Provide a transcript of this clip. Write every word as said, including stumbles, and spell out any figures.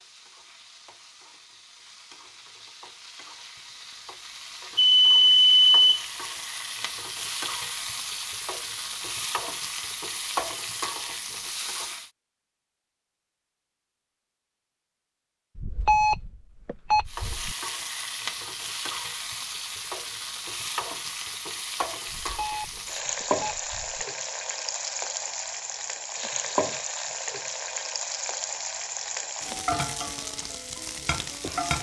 (no speech)